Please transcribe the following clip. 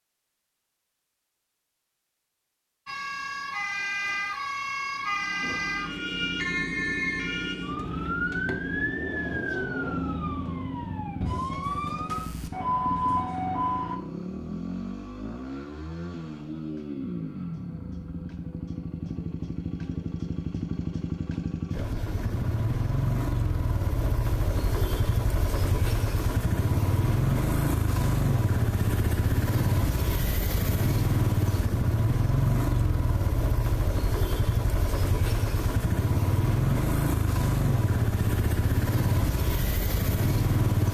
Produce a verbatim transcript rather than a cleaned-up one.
(no speech)